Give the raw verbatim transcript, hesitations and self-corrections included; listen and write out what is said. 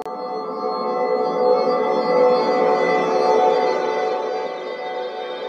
(no speech)